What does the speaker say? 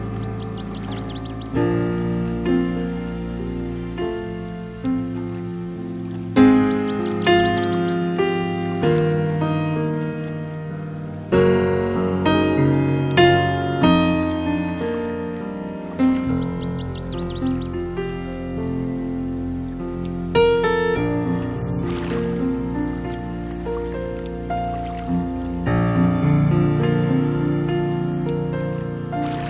(no speech)